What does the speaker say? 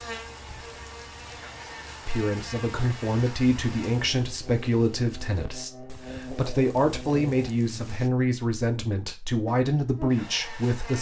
Appearance of a conformity to the ancient speculative tenets. But they artfully made use of Henry's resentment to widen the breach with the